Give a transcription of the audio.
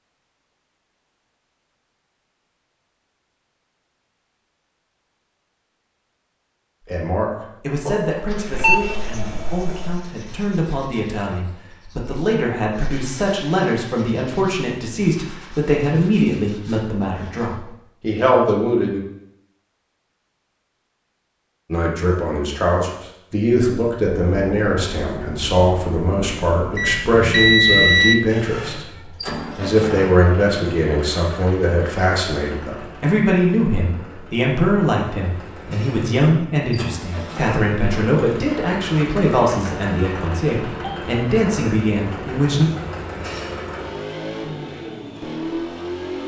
And Mark. It was said that Prince Vasily and the old Count had turned upon the Italian, but the later had produced such letters from the unfortunate deceased that they had immediately let the matter drop. He held the wounded night drip on his trousers. The youth looked at the men nearest him and saw, for the most part, expressions of deep interest, as if they were investigating something that had fascinated them. Everybody knew him, the Emperor liked him, and he was young and interesting. Catherine Petronova did actually play valses and the El Concierto, and dancing began in which